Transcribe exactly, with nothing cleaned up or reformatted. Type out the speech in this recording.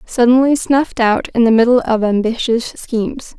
suddenly snuffed out in the middle of ambitious schemes.